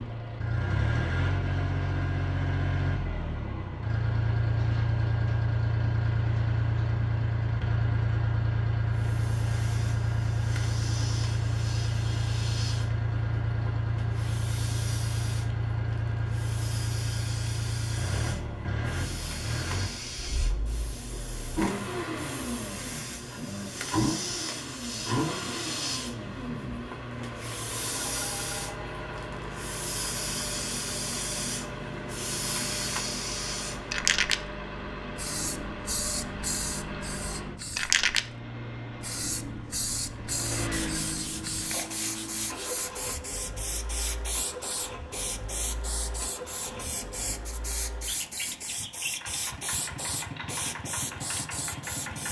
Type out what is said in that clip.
(no speech)